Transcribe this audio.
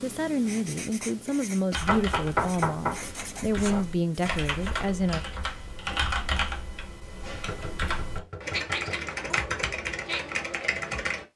The Saturn Navy includes some of the most beautiful of all moths, their wings being decorated, as in a